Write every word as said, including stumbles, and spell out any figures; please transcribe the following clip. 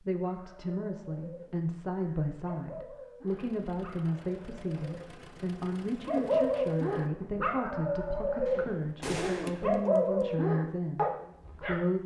They walked timorously and side by side, looking about them as they proceeded, and on reaching the churchyard gate they halted to pluck up courage before opening the venture within. Clothed